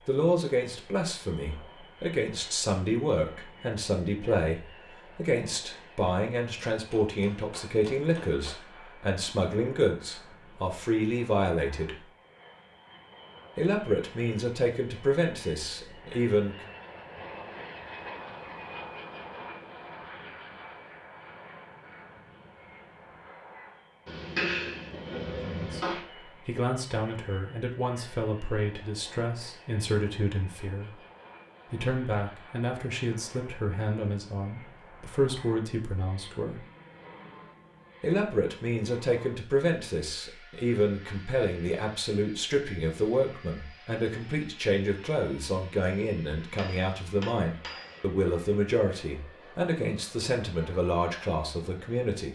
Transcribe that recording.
The laws against blasphemy, against Sunday work and Sunday play, against buying and transporting intoxicating liquors and smuggling goods are freely violated. Elaborate means are taken to prevent this, even He glanced down at her and at once fell a prey to distress, incertitude, and fear. He turned back, and after she had slipped her hand on his arm, the first words he pronounced were, "Elaborate means are taken to prevent this, even compelling the absolute stripping of the workman and a complete change of clothes on going in and coming out of the mine, the will of the majority, and against the sentiment of a large class of the community."